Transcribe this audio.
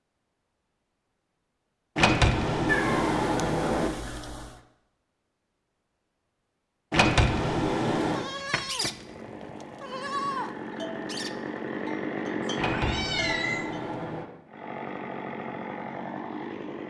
(no speech)